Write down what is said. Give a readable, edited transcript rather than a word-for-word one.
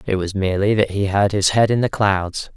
It was merely that he had his head in the clouds.